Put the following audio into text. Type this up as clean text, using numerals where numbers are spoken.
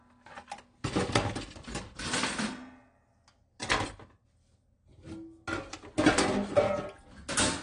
(no speech)